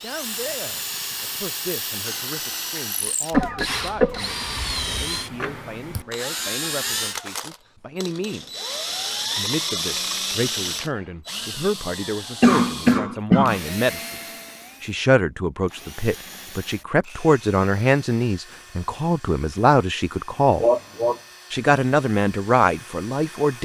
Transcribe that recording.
Down there! At first this and her terrific screams were all that God could make. By any tears, by any prayers, by any representations, by any means. In the midst of this, Rachel returned, and with her party there was a surgeon who brought some wine and medicine. She shuddered to approach the pit, but she crept towards it on her hands and knees and called to him as loud as she could call. She got another man to ride for life or death.